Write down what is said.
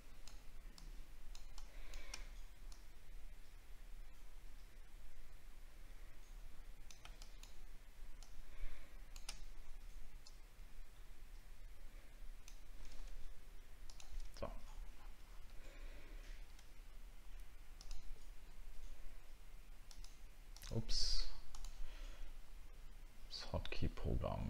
Ups. Das Hotkey-Programm.